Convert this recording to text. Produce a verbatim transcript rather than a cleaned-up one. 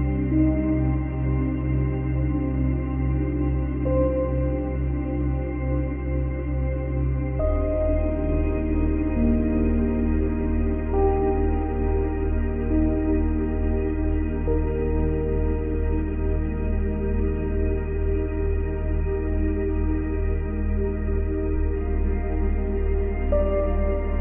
(no speech)